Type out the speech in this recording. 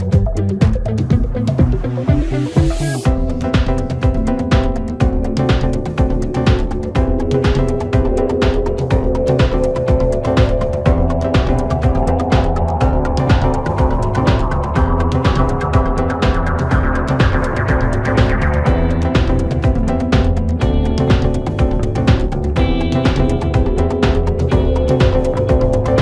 (no speech)